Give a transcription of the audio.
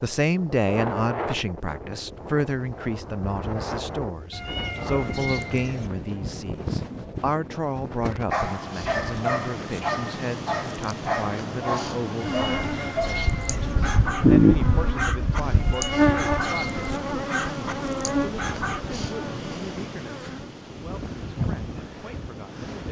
The same day, an odd fishing practice further increased the Nautilus's stores, so full of game were these seas. Our trawl brought up in its meshes a number of fish whose heads were topped by little oval flowers. And many portions of its body bore